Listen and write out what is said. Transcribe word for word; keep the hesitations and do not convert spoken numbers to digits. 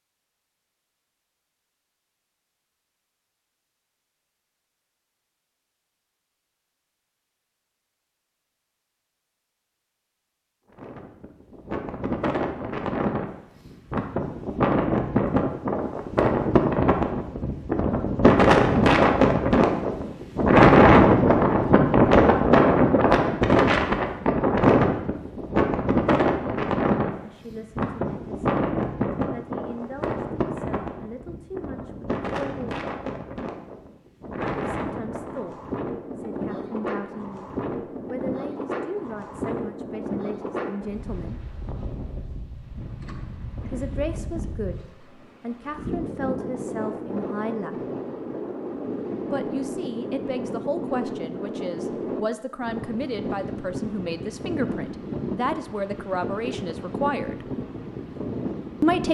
Gentlemen. His address was good, and Catherine felt herself in high luck. But you see, it begs the whole question, which is, was the crime committed by the person who made this fingerprint? That is where the corroboration is required. It might take